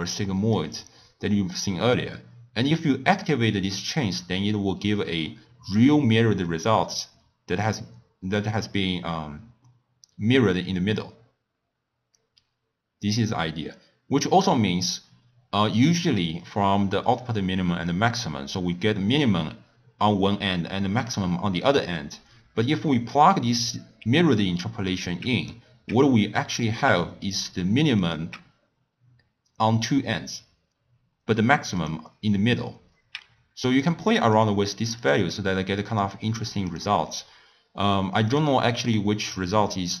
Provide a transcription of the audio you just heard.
sigmoids that you've seen earlier. And if you activate these chains, then it will give a real mirrored results that has been mirrored in the middle. This is the idea, which also means usually from the output minimum and the maximum, so we get minimum on one end and the maximum on the other end. But if we plug this mirrored interpolation in, what we actually have is the minimum on two ends, but the maximum in the middle. So you can play around with this value so that I get kind of interesting results. I don't know actually which result is